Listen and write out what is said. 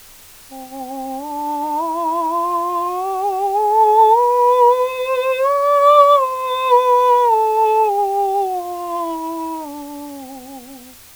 (no speech)